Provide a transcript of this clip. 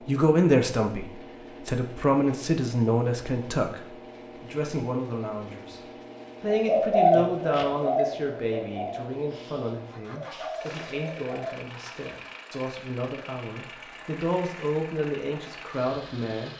"You go in there, Stumpy," said a prominent citizen known as Kentuck, addressing one of the loungers. "Playing it pretty low down on this here baby to ring in fun on him, but he ain't going to understand. So after another hour, the door was opened and the anxious crowd of men